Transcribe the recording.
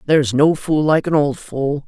There's no fool like an old fool.